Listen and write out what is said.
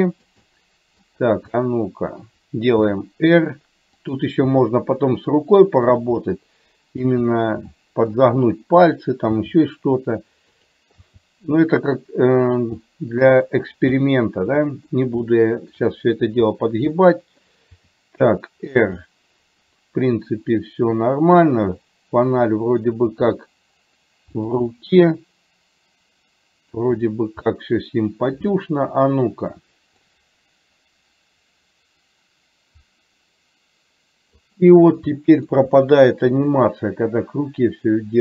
Так, а ну-ка, делаем R. Тут еще можно потом с рукой поработать. Именно подзагнуть пальцы, там еще что-то. Ну, это как для эксперимента, да. Не буду я сейчас все это дело подгибать. Так, R. В принципе, все нормально. Фонарь вроде бы как в руке. Вроде бы как все симпатюшно. А ну-ка. И вот теперь пропадает анимация, когда к руке все делается.